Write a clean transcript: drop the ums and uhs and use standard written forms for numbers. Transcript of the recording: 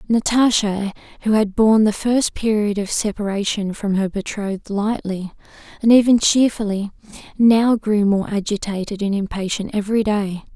Natasha, who had borne the first period of separation from her betrothed lightly, and even cheerfully, now grew more agitated and impatient every day.